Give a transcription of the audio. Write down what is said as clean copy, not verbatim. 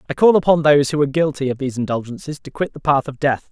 I call upon those who are guilty of these indulgences to quit the path of death,